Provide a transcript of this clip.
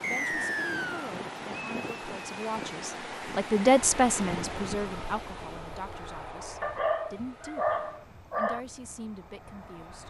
Benjamin spitting the parade and on reports of watches, like the dead specimens preserved in alcohol in the doctor's office, didn't do it, and Darcy seemed a bit confused.